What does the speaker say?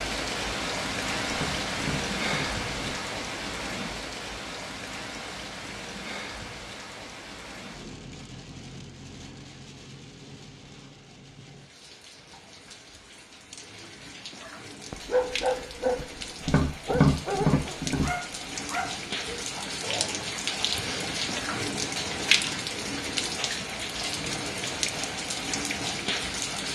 (no speech)